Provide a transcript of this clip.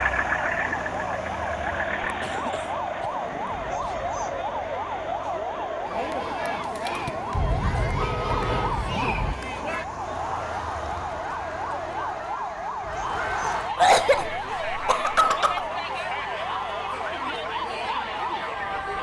(no speech)